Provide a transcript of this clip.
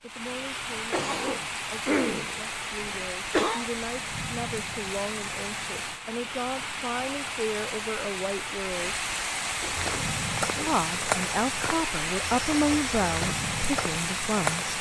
But the morning came as it was just 3 years, and the night never so long and anxious, and it dawned fine and clear over a white world. Rod and Elf Copper were up among the browns, picking the plums.